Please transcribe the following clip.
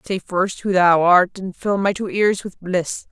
Say first who thou art, and fill my 2 ears with bliss.